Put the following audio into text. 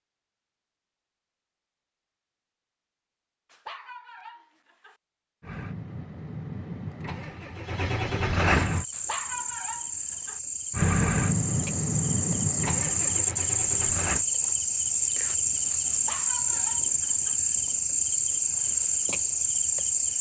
(no speech)